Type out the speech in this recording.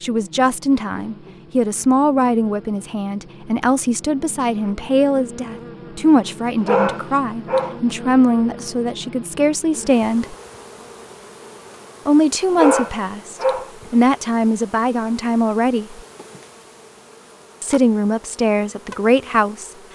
She was just in time. He had a small riding whip in his hand, and Elsie stood beside him, pale as death, too much frightened even to cry, and trembling so that she could scarcely stand. Only 2 months had passed, and that time is a bygone time already. Sitting room upstairs at the great house,